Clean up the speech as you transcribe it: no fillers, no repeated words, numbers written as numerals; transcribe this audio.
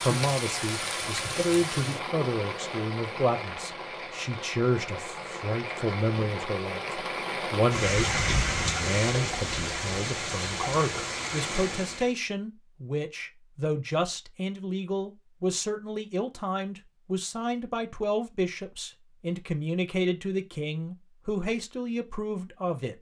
Her modesty was carried to the other extreme of blackness. She cherished a frightful memory of her life. One day, a man had beheld from cargo. This protestation, which, though just and legal, was certainly ill-timed, was signed by 12 bishops and communicated to the king, who hastily approved of it.